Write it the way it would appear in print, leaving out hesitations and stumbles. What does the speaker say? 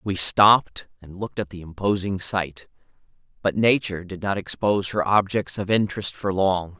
We stopped and looked at the imposing sight. But nature did not expose her objects of interest for long.